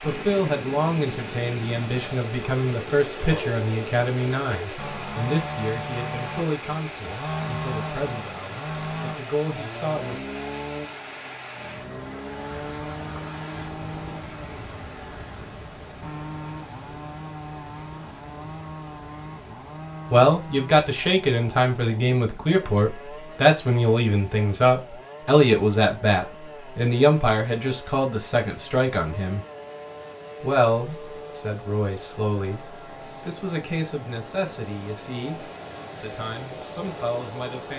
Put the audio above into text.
Phil had long entertained the ambition of becoming the first pitcher on the Academy nine, and this year he had been fully confident, until the present hour, that the goal he sought was well, you've got to shake it in time for the game with Clearport. That's when you'll even things up. Elliot was at bat, and the umpire had just called the second strike on him. Well, said Roy slowly, this was a case of necessity, you see. At the time, some fellows might have fancied